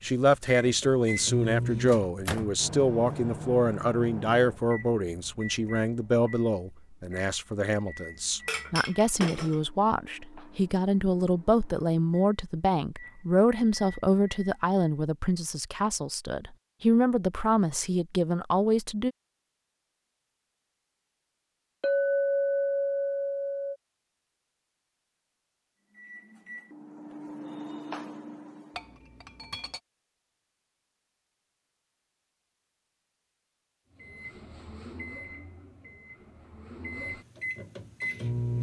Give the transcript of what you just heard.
She left Hattie Sterling soon after Joe, and he was still walking the floor and uttering dire forebodings when she rang the bell below and asked for the Hamiltons. Not guessing that he was watched, he got into a little boat that lay moored to the bank, rowed himself over to the island where the princess's castle stood. He remembered the promise he had given always to do.